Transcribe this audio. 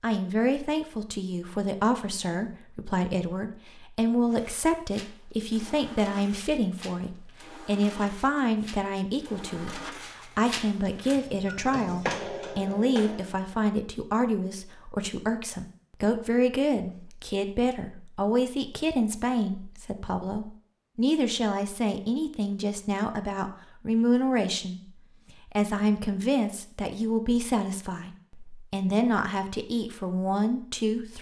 "I am very thankful to you for the offer, sir," replied Edward, "and will accept it if you think that I am fitting for it, and if I find that I am equal to it. I can but give it a trial, and leave if I find it too arduous or too irksome." "Goat very good, kid better. Always eat kid in Spain," said Pablo. "Neither shall I say anything just now about remuneration, as I am convinced that you will be satisfied, and then not have to eat for 1, 2,